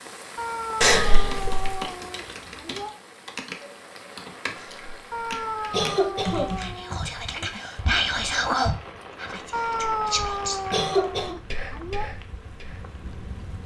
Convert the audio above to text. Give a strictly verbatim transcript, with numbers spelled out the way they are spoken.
(no speech)